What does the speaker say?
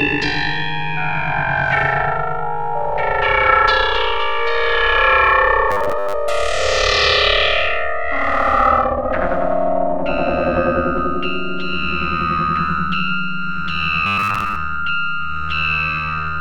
(no speech)